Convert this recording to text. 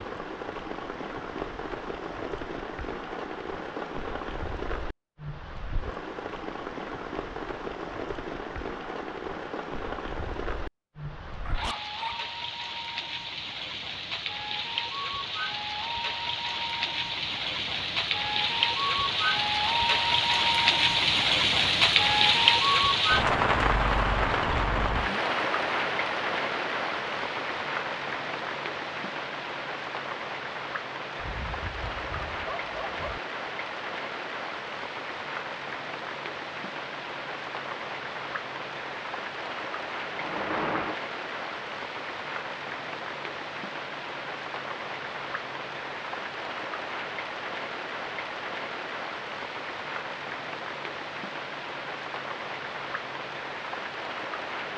(no speech)